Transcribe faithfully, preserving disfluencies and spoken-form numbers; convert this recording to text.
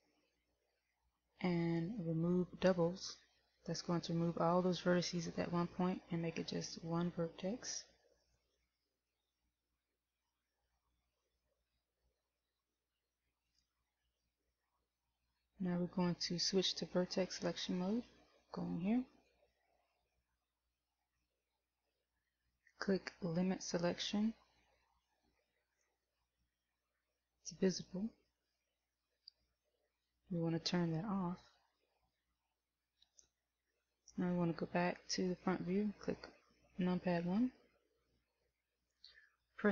and remove doubles. That's going to remove all those vertices at that one point and make it just one vertex. Now we're going to switch to vertex selection mode. Go in here. Click Limit Selection. It's visible. We want to turn that off. Now we want to go back to the front view. Click Numpad one.